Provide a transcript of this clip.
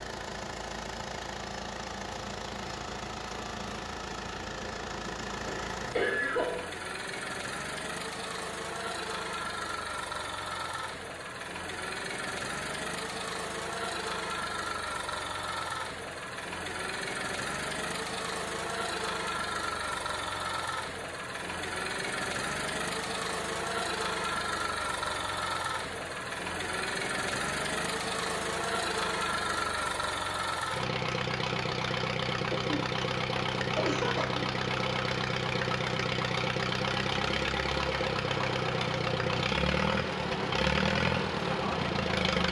(no speech)